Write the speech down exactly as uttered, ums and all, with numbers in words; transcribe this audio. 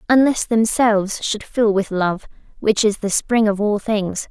unless themselves should fill with love, which is the spring of all things.